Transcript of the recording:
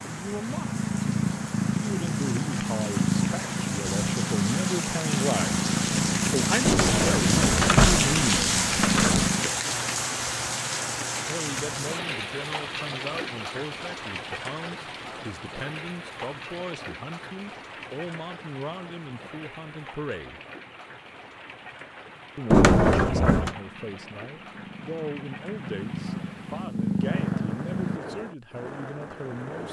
You will not. You would agree because your worship will never turn right. So I'm very Harry, that morning the general comes out on horseback with the hounds, his dependents, dog boys, the huntsmen, all mounting round him in full hunting parade. Her face now, though in old days, fun and gaiety never deserted her even at her most